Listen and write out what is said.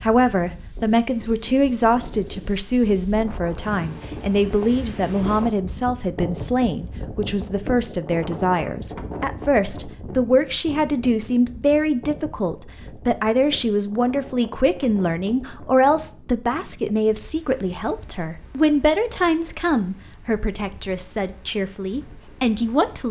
However, the Meccans were too exhausted to pursue his men for a time, and they believed that Muhammad himself had been slain, which was the first of their desires. At first, the work she had to do seemed very difficult, but either she was wonderfully quick in learning, or else the basket may have secretly helped her. "When better times come," her protectress said cheerfully, "and you want to